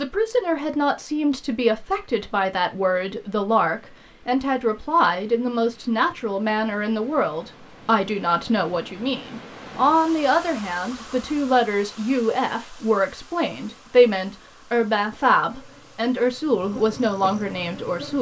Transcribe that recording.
The prisoner had not seemed to be affected by that word "the Lark," and had replied in the most natural manner in the world, "I do not know what you mean." On the other hand, the two letters U.F. were explained; they meant Urbain Fabre, and Ursule was no longer named Ursule.